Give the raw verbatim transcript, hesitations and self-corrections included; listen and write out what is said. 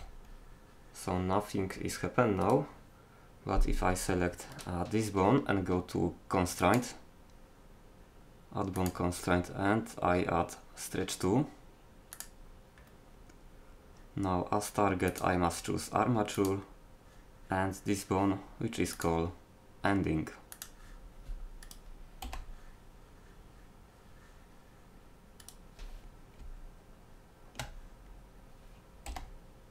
So nothing is happened now. But if I select uh, this bone and go to constraint, add bone constraint, and I add stretch two. Now as target I must choose armature and this bone, which is called ending.